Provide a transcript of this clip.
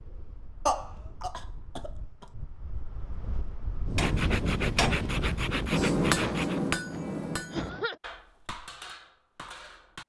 (no speech)